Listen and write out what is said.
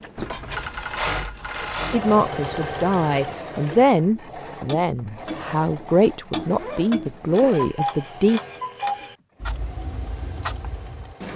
King Marcus would die, and then, how great would not be the glory of the deep